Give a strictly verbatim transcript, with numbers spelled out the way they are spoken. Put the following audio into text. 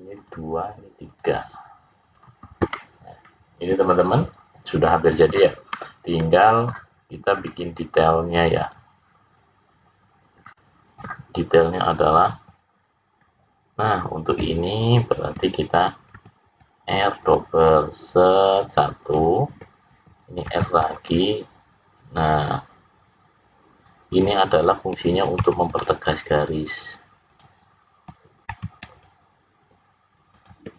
Ini dua, ini tiga. Nah, ini teman-teman sudah hampir jadi ya. Tinggal kita bikin detailnya ya. Detailnya adalah, nah untuk ini berarti kita R double set satu, ini R lagi. Nah ini adalah fungsinya untuk mempertegas garis.